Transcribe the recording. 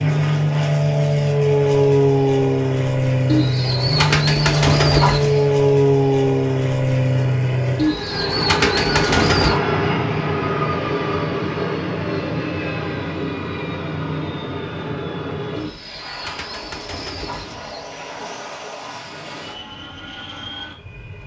(no speech)